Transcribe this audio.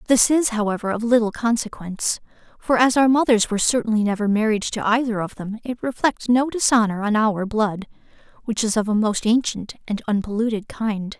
This is, however, of little consequence, for as our mothers were certainly never married to either of them, it reflects no dishonor on our blood, which is of a most ancient and unpolluted kind.